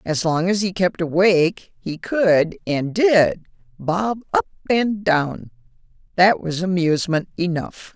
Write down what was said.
As long as he kept awake, he could, and did, bob up and down. That was amusement enough.